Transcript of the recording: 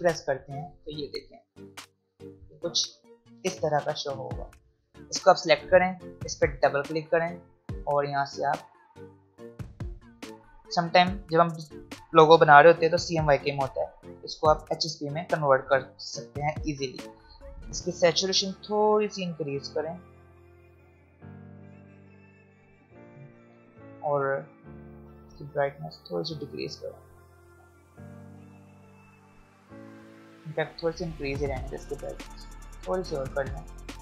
Press करते हैं तो ये देखें कुछ इस तरह का शो होगा। इसको आप सिलेक्ट करें, इस पर डबल क्लिक करें और यहाँ से आप समटाइम जब हम लोगो बना रहे होते हैं तो CMYK में होता है, इसको आप HSP में कन्वर्ट कर सकते हैं इजीली। इसकी सैचुरेशन थोड़ी सी इंक्रीज करें और इसकी ब्राइटनेस थोड़ी सी डिक्रीज करें, इनफैक्ट थोड़ी सी इंक्रीज ही रहने इसकी ब्राइटनेस थोड़ी सी और कर लें।